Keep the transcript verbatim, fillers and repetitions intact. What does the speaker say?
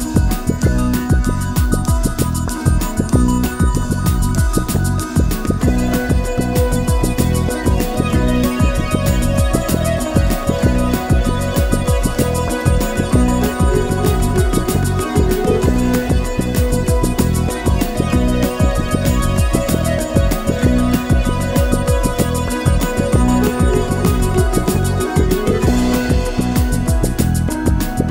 (no speech)